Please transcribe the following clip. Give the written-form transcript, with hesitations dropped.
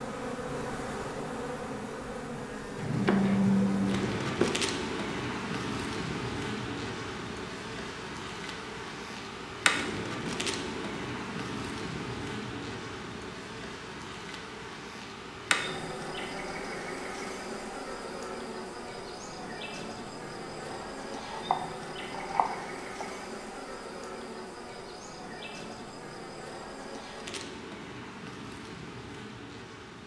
(no speech)